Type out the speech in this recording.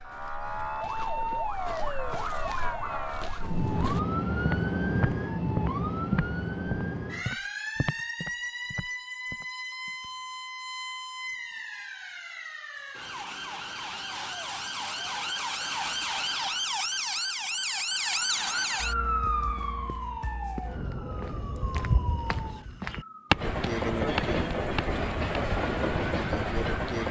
Okay, can you repeat? Okay,